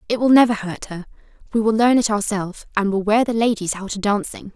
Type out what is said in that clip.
It will never hurt her. We will learn it ourselves, and will wear the ladies out a dancing."